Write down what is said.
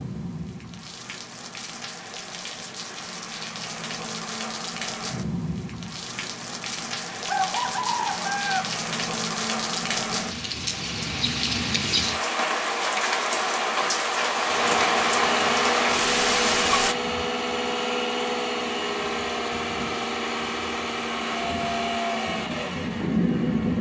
(no speech)